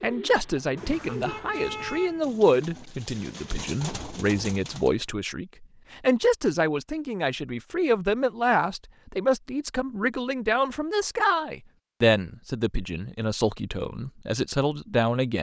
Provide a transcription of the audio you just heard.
And just as I'd taken the highest tree in the wood, continued the pigeon, raising its voice to a shriek, and just as I was thinking I should be free of them at last, they must needs come wriggling down from the sky. Then, said the pigeon in a sulky tone, as it settled down again,